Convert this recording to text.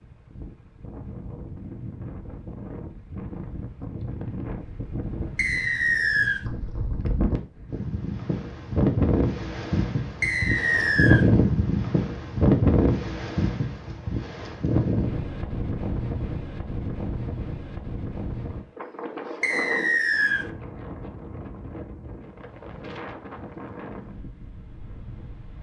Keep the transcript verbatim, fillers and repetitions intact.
(no speech)